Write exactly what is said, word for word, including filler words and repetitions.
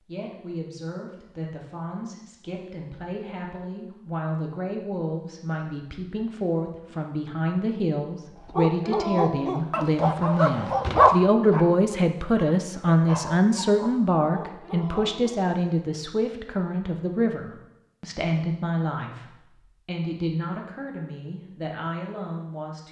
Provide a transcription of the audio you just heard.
Yet we observed that the fawns skipped and played happily, while the gray wolves might be peeping forth from behind the hills, ready to tear them limb from limb. The older boys had put us on this uncertain bark and pushed us out into the swift current of the river. It ended my life, and it did not occur to me that I alone was to